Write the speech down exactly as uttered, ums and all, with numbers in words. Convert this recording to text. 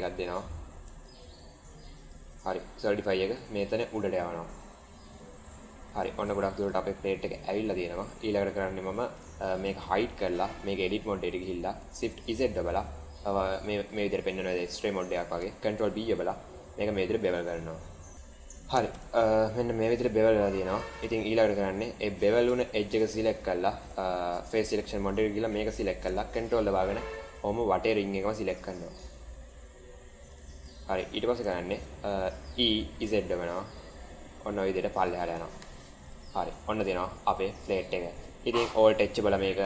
එකක් දෙනවා. හරි solidify එක මෙතන උඩට යවනවා. හරි ඔන්න ගොඩක් දුරට අපේ plate එක ඇවිල්ලා තියෙනවා. ඊළඟට කරන්නේ මම මේක hide කරලා මේක edit mode එකට ගිහිල්ලා shift z දබලා මේ මේ විදිහට පෙන්වනවා extreme mode එකක් වගේ control b දබලා මේක මේ විදිහට bevel කරනවා. හරි මෙන්න මේ විදිහට bevel වෙලා තියෙනවා. ඉතින් ඊළඟට කරන්නේ ඒ bevel වුණ edge එක select කරලා face selection mode එකට ගිහිල්ලා මේක select කරලා control දබාගෙන ඔහොම වටේ ring එකම select කරනවා. හරි ඊට පස්සේ කරන්නේ e z දබනවා. ඔන්න ඔය විදිහට පල්ලෙහාට යනවා. හරි ඔන්න දෙනවා අපේ plate එක. ඉතින් all touchable මේක